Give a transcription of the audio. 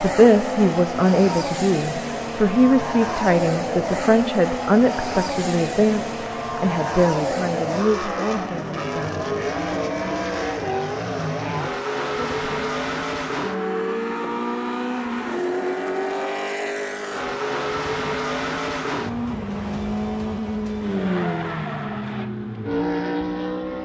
But this he was unable to do, for he received tidings that the French had unexpectedly advanced, and had barely time to load his own family with ammunition and horses.